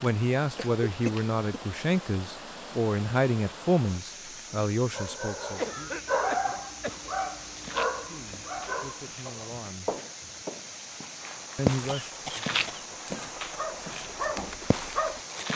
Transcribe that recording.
When he asked whether he were not at Grushenka's, or in hiding at Fomin's, Alyosha spoke so sweetly. He looked at him in alarm. Then he rushed to the door.